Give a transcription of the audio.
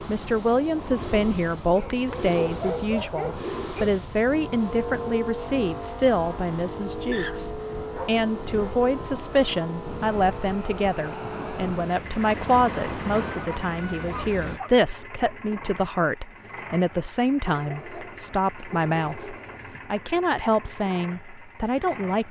Mr. Williams has been here both these days as usual, but is very indifferently received still by Mrs. Jewkes, and to avoid suspicion I left them together, and went up to my closet most of the time he was here. This cut me to the heart, and at the same time stopped my mouth. I cannot help saying that I don't like